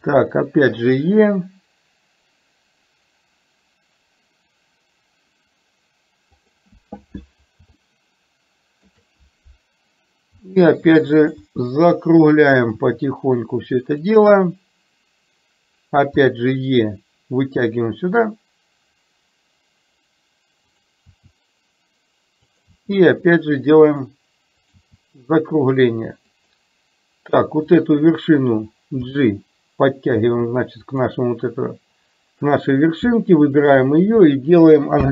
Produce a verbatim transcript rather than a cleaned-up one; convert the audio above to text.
Так, опять же Е. И опять же закругляем потихоньку все это дело. Опять же Е вытягиваем сюда. И опять же делаем закругление. Так, вот эту вершину G подтягиваем, значит, к нашему вот это, к нашей вершинке, выбираем ее и делаем